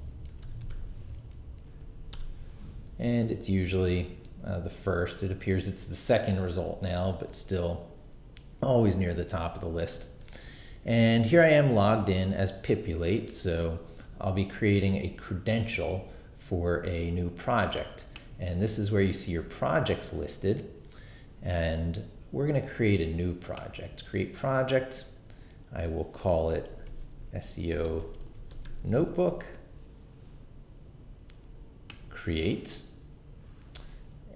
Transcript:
And it's usually the first. It appears it's the second result now, but still always near the top of the list. And here I am logged in as Pipulate, so I'll be creating a credential for a new project. And this is where you see your projects listed. And we're going to create a new project. Create project. I will call it SEO Notebook. Create.